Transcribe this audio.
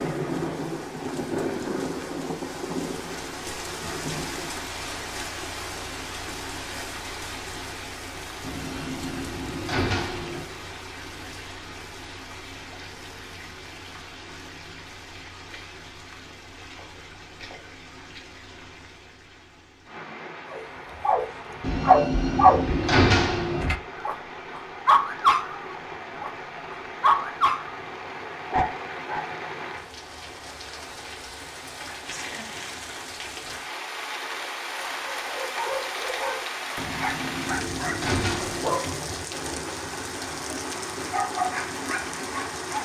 (no speech)